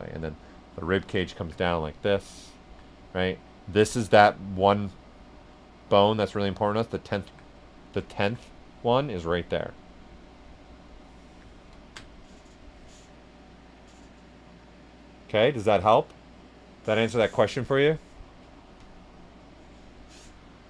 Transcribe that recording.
And then the rib cage comes down like this, right? This is that one bone that's really important to us. The 10th one is right there. Okay, does that help? Does that answer that question for you?